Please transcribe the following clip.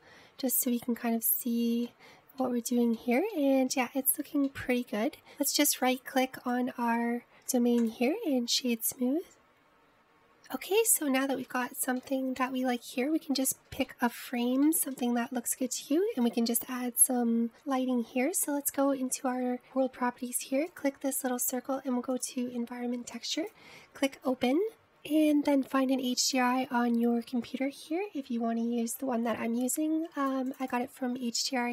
just so we can kind of see what we're doing here. And yeah, it's looking pretty good. Let's just right click on our domain here and shade smooth. Okay, so now that we've got something that we like here, we can just pick a frame, something that looks good to you, and we can just add some lighting here. So let's go into our world properties here, click this little circle, and we'll go to environment texture, click open, and then find an HDRI on your computer here if you want to use the one that I'm using. I got it from HDRI